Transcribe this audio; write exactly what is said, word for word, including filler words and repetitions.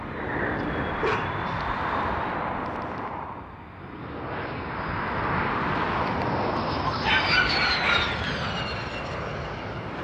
(no speech)